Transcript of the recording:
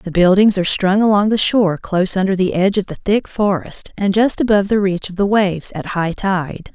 The buildings are strung along the shore close under the edge of the thick forest and just above the reach of the waves at high tide.